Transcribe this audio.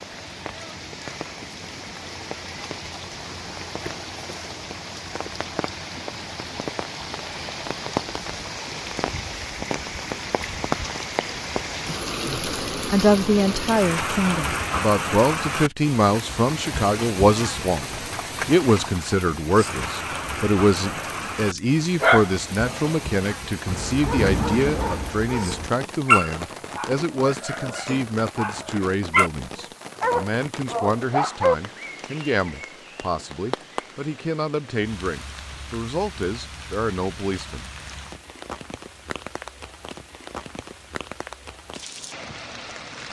And of the entire kingdom. About 12 to 15 miles from Chicago was a swamp. It was considered worthless, but it was as easy for this natural mechanic to conceive the idea of draining this tract of land as it was to conceive methods to raise buildings. A man can squander his time and gamble, possibly, but he cannot obtain drink. The result is there are no policemen.